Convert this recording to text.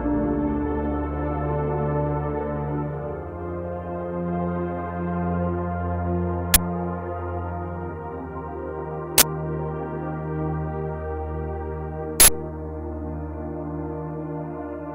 (no speech)